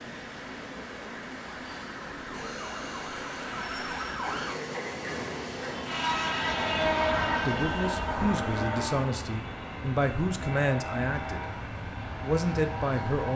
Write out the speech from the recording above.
To witness whose was the dishonesty, and by whose commands I acted? Wasn't it by her